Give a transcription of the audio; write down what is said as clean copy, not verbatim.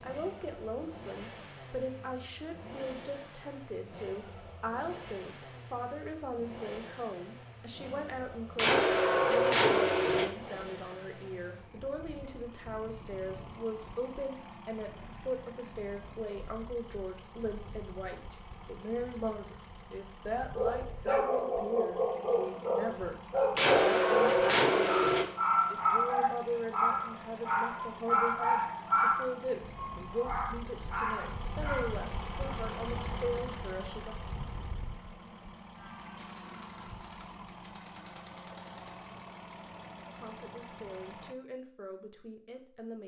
I won't get lonesome, but if I should feel just tempted to, I'll think father is on his way home." As she went out and closed the door, another ring sounded on her ear. The door leading to the tower stairs was open, and at the foot of the stairs lay Uncle George, limp and white. "But Mary Margaret, if that light doesn't appear, we never if your mother and nephew haven't left the Harbour Head before this, they won't leave it tonight." Nevertheless, her heart almost failed her as she thought constantly sailing to and fro between it and the